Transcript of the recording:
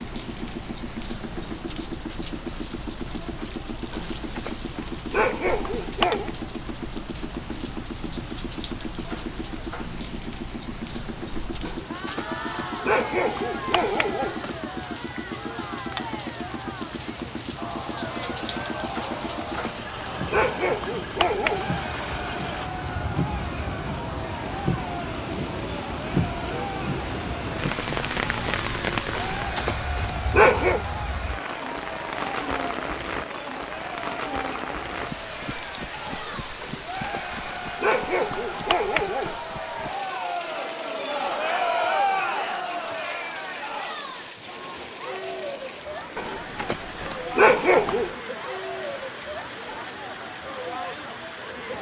(no speech)